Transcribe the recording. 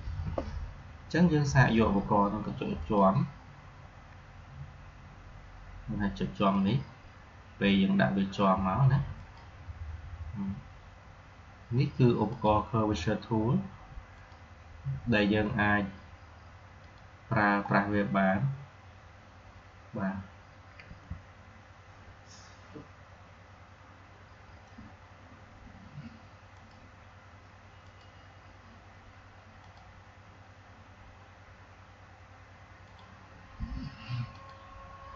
ចឹងយើងសាកយកឧបករណ៍ក្នុងកញ្ចក់ជាប់ហើយចុចជាប់នេះពេលយើងដាក់វាជាប់មកណានេះគឺឧបករណ៍ curvature tool ដែលយើងអាចប្រើប្រាស់វាបានបាទ